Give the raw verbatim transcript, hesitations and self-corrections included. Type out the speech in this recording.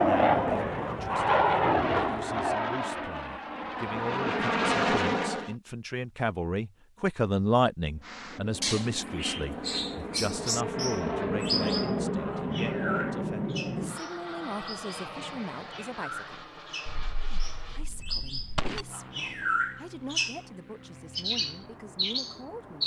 Giving all the cuts and points, infantry and cavalry, quicker than lightning, and as promiscuously, with just enough room to regulate instinct and yet not offend. Signaling officer's official mount is a bicycle. Bicycling this way. I did not get to the butcher's this morning because Nina called me.